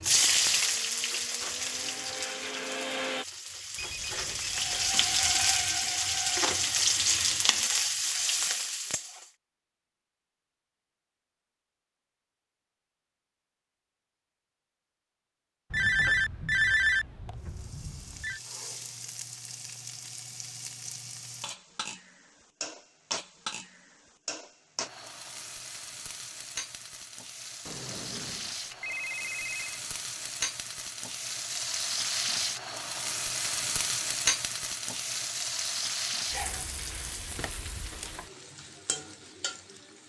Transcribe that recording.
(no speech)